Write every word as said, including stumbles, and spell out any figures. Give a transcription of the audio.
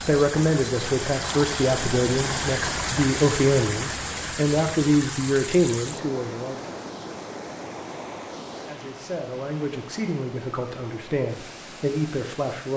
I recommend is that to attack first the Apododians, next the Ophionians, and after these the Eurytanians, who were the largest. As is said, a language exceedingly difficult to understand, they eat their flesh raw.